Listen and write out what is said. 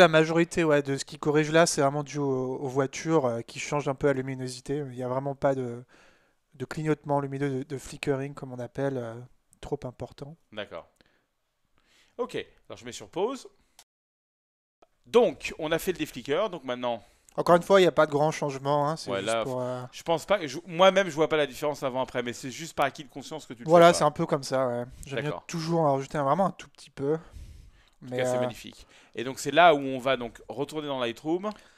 La majorité de ce qui corrige là, c'est vraiment dû aux voitures qui changent un peu la luminosité. Il n'y a vraiment pas de clignotement lumineux, de flickering comme on appelle, trop important. D'accord. Ok, alors je mets sur pause. Donc, on a fait le déflicker, donc maintenant... Encore une fois, il n'y a pas de grand changement. Hein, c'est juste pour, je pense pas. Moi-même, je vois pas la différence avant-après, mais c'est juste par acquis de conscience que tu le fais. Voilà, c'est un peu comme ça. Ouais. J'aime bien toujours en rajouter vraiment un tout petit peu. En tout cas, c'est magnifique. Et donc, c'est là où on va donc retourner dans Lightroom.